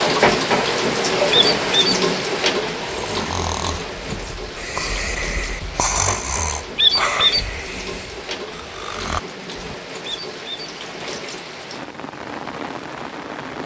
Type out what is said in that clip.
(no speech)